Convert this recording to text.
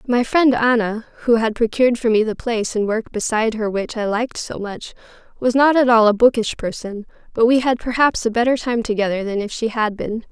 My friend Anna, who had procured for me the place and work beside her which I liked so much, was not at all a bookish person, but we had perhaps a better time together than if she had been.